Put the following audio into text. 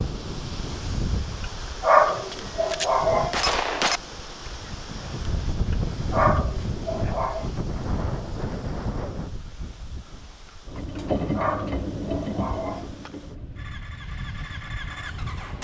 (no speech)